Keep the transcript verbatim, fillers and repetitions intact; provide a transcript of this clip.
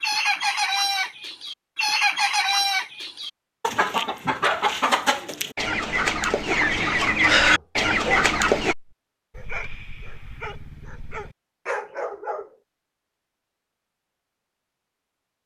(no speech)